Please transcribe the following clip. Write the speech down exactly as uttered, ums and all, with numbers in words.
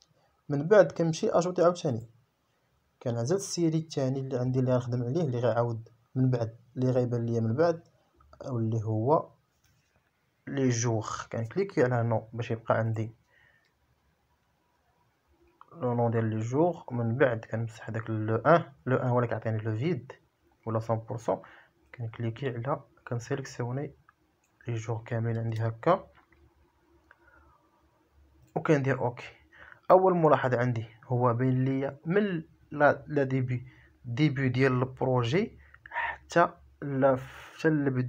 من بعد كنمشي اجوطي عاوتاني، كنعزل السيري الثاني اللي عندي اللي غنخدم عليه اللي غيعاود من بعد اللي غيبان ليا من بعد، او اللي هو لي جوغ. كنكليكي على نو باش يبقى عندي لو نون ديال لي جوغ، ومن بعد كنمسح داك لو واحد لو واحد ولا كيعطيني لو فيد ولا مية بالمية. كنكليكي على كنسيليكسيوني لي جوغ كاملين عندي هكا وكندير اوكي. اول ملاحظه عندي هو بين ليا من لا ديبي ديبي ديال البروجي حتى لا حتى